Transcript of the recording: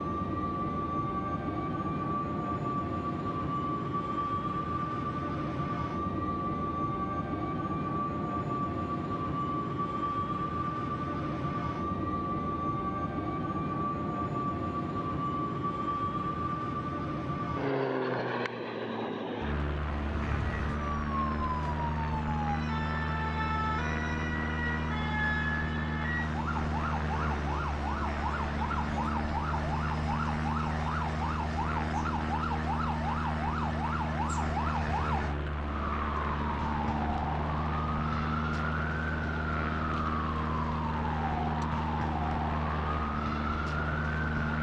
(no speech)